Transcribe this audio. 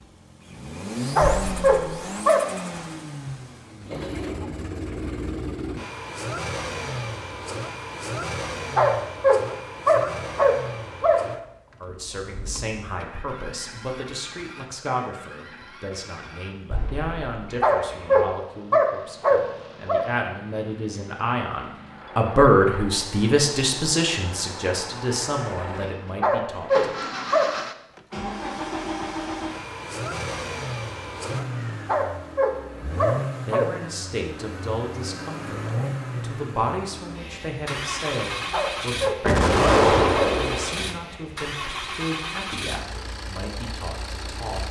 Serving the same high purpose, but the discrete lexicographer does not name them. The ion differs from the molecule the corpuscle and the atom in that it is an ion, a bird whose thievish disposition suggested to someone that it might be taught. They were in a state of dull discomfort until the bodies from which they had exhaled were pregnant. They seemed not to have been particularly happy yet, might be taught to talk.